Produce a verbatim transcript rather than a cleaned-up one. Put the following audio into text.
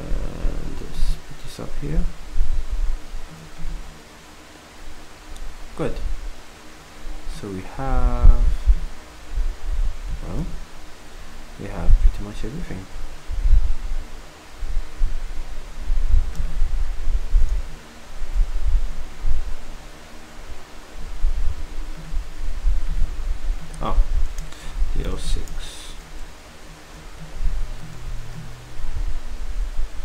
And just put this up here. Good. So we have, well, we have pretty much everything. Oh, the oh six.